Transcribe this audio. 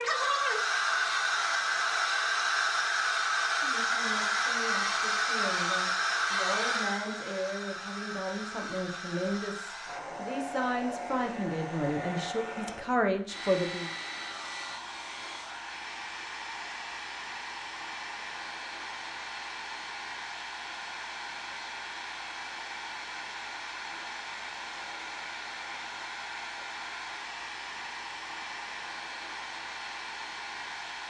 The old man's area of having done something tremendous. These signs frightened Edmund and shook his courage for the big.